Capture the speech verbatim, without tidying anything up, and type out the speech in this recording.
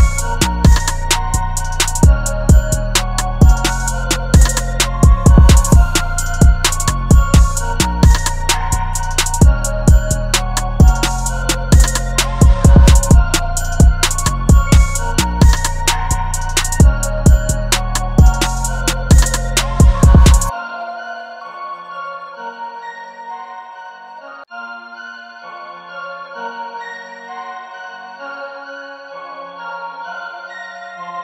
(no speech)